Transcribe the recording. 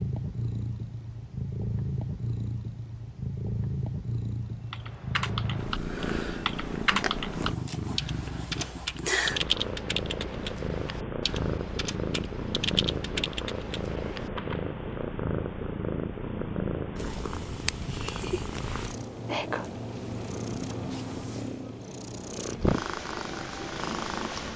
(no speech)